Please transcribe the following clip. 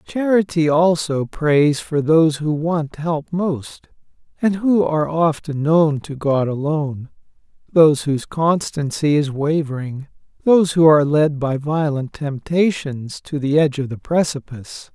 Charity also prays for those who want help most, and who are often known to God alone, those whose constancy is wavering, those who are led by violent temptations to the edge of the precipice,